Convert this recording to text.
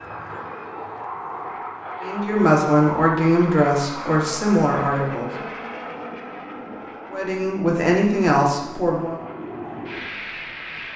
reindeer muslin or gingham dress or similar articles, wedding with anything else for one